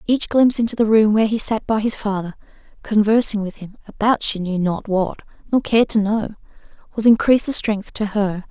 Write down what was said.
each glimpse into the room where he sat by his father, conversing with him about she knew not what, nor cared to know, was increased the strength to her